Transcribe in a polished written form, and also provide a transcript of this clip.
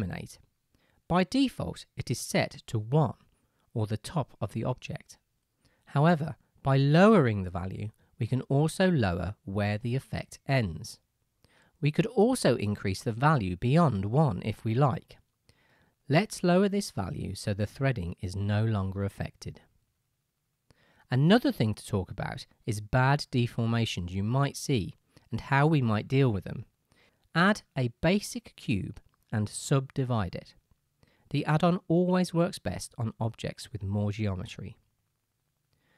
terminate. By default, it is set to 1, or the top of the object. However, by lowering the value, we can also lower where the effect ends. We could also increase the value beyond 1 if we like. Let's lower this value so the threading is no longer affected. Another thing to talk about is bad deformations you might see and how we might deal with them. Add a basic cube and subdivide it. The add-on always works best on objects with more geometry.